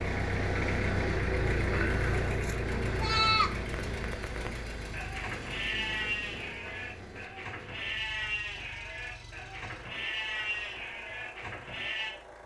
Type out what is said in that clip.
(no speech)